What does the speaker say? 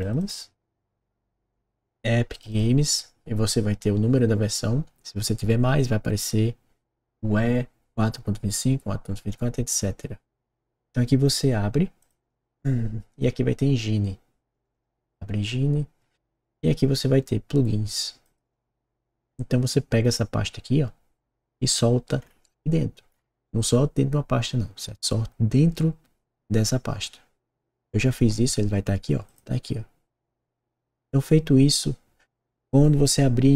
programas, Epic Games, e você vai ter o número da versão. Se você tiver mais, vai aparecer o E 4.25, 4.24, etc. Então aqui você abre, e aqui vai ter Engine. Abre Engine, e aqui você vai ter plugins. Então você pega essa pasta aqui, ó, e solta aqui dentro. Não solta dentro de uma pasta não, certo? Solta dentro dessa pasta. Eu já fiz isso, ele vai estar aqui, ó. Tá aqui, ó. Então feito isso, quando você abrir